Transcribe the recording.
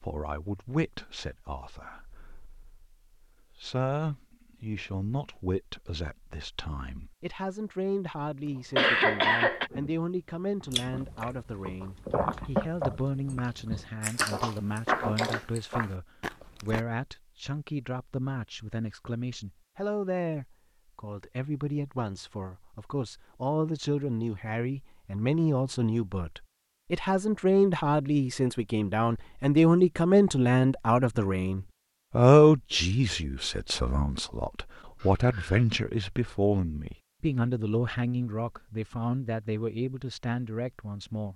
"For I would wit," said Arthur. "Sir, ye shall not wit as at this time. It hasn't rained hardly since we came back, and they only come in to land out of the rain." He held the burning match in his hand until the match burned up to his finger, whereat Chunky dropped the match with an exclamation. "Hello there!" called everybody at once, for, of course, all the children knew Harry, and many also knew Bert. "It hasn't rained hardly since we came down, and they only come in to land out of the rain." "Oh, Jesu," said Sir Launcelot, "what adventure is befallen me!" Being under the low-hanging rock, they found that they were able to stand erect once more.